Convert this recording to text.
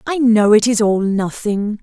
I know it is all nothing.